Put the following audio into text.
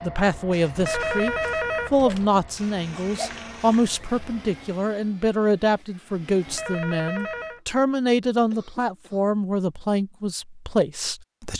The pathway of this creek, full of knots and angles, almost perpendicular and better adapted for goats than men, terminated on the platform where the plank was placed. The